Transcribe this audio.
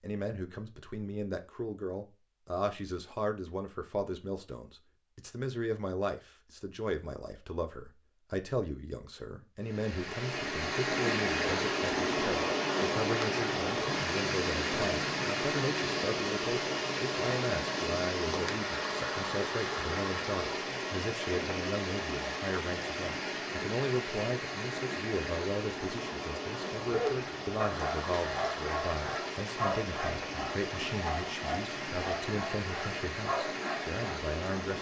Any man who comes between me and that cruel girl she's as hard as one of her father's millstones. It's the misery of my life, it's the joy of my life, to love her. I tell you, young sir, any man who comes between Victor and me does it at his peril. If I were Mrs. Johnson, and then go to her past, my better nature started to reproach if I am asked why is a reason set himself right to the mother's daughter, as if she had been a young lady in the higher ranks of life. I can only reply that no such view of our relative positions as this ever occurred to Eliza de Valdez or O'Donnell. Thus undignified, the great machine in which she used to travel to and from her country house, surrounded by an armed